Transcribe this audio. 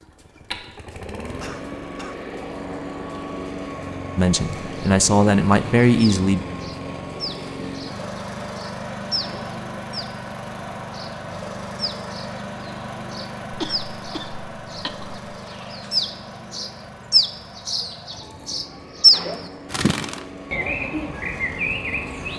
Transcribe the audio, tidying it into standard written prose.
mentioned, and I saw that it might very easily